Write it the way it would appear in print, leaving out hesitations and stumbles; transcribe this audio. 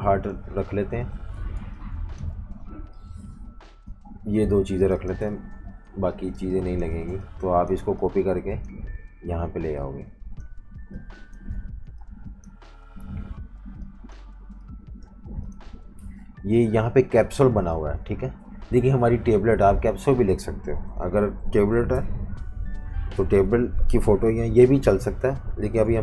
Heart रख लेते हैं, ये 2 चीज़ें रख लेते हैं, बाकी चीज़ें नहीं लगेंगी। तो आप इसको कॉपी करके यहाँ पे ले आओगे। ये यहाँ पे कैप्सूल बना हुआ है, ठीक है। देखिए हमारी टेबलेट, आप कैप्सूल भी लिख सकते हो। अगर टेबलेट है तो टेबल की फ़ोटो ये भी चल सकता है, लेकिन अभी